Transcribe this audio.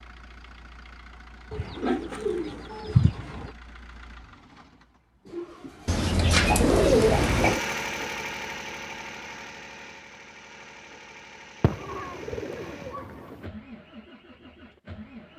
(no speech)